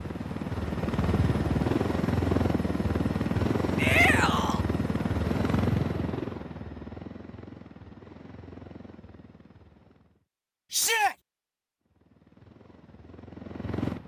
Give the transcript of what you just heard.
Shit!